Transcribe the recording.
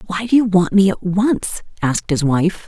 "Why do you want me at once?" asked his wife.